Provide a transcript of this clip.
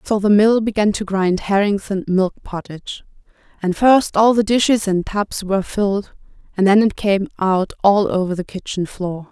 So the mill began to grind herrings and milk pottage. And first all the dishes and tubs were filled, and then it came out all over the kitchen floor.